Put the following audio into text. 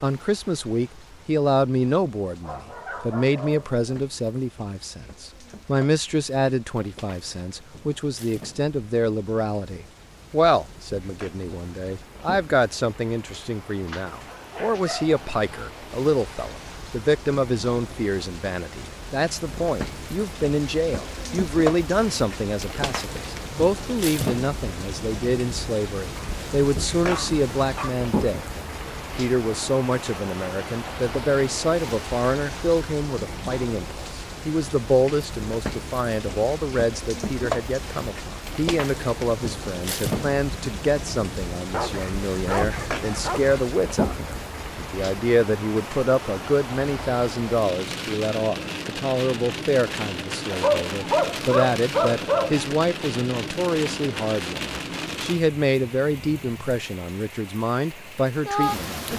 On Christmas week, he allowed me no board money, but made me a present of 75 cents. My mistress added 25 cents, which was the extent of their liberality. "Well," said McGivney one day, "I've got something interesting for you now." Or was he a piker, a little fellow, the victim of his own fears and vanity? That's the point. You've been in jail. You've really done something as a pacifist. Both believed in nothing as they did in slavery. They would sooner see a black man dead. Peter was so much of an American that the very sight of a foreigner filled him with a fighting impulse. He was the boldest and most defiant of all the Reds that Peter had yet come upon. He and a couple of his friends had planned to get something on this young millionaire and scare the wits out of him, with the idea that he would put up a good many $1,000s to be let off, a tolerable fair kind of a slaveholder, but added that his wife was a notoriously hard woman. She had made a very deep impression on Richard's mind by her treatment of him.